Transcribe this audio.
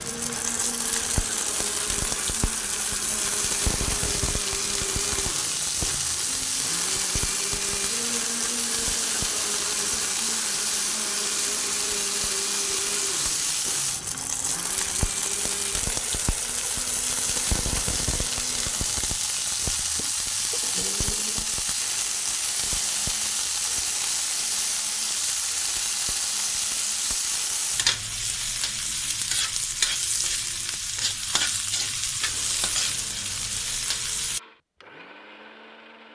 (no speech)